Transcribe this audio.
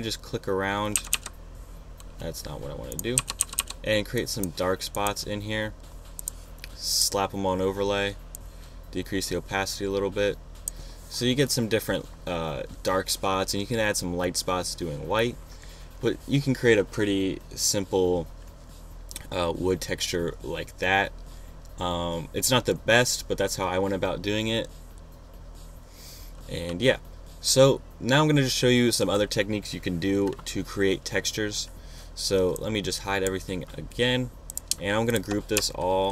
Just click around. That's not what I want to do. And create some dark spots in here. Slap them on overlay. Decrease the opacity a little bit. So you get some different dark spots, and you can add some light spots doing white. But you can create a pretty simple wood texture like that. It's not the best, but that's how I went about doing it. And yeah. So now I'm going to just show you some other techniques you can do to create textures. So let me just hide everything again, and I'm going to group this all